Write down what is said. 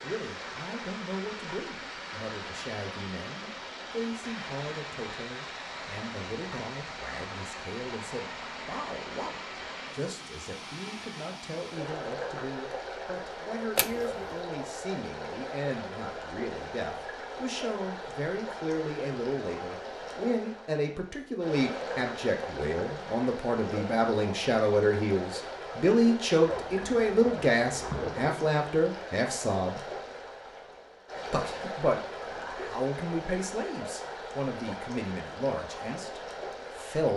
Really, I don't know what to do, muttered the Shaggy Man, gazing hard at Toto, and the little dog wagged his tail and said, "Bow, wow," just as if he could not tell either what to do. But when her ears were only seemingly and not really deaf, was shown very clearly a little later, when, at a particularly abject wail on the part of the babbling shadow at her heels, Billy choked into a little gasp, half laughter, half sob. But how can we pay slaves?" one of the committeemen at large asked.